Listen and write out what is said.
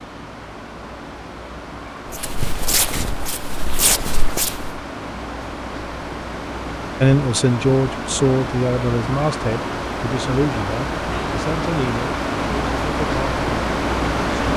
Lieutenant of St. George saw the Arabella's masthead to disillusion her. He sent an email